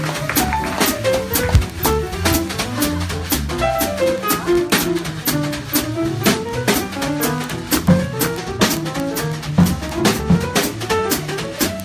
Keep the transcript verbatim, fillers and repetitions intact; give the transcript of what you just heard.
(no speech)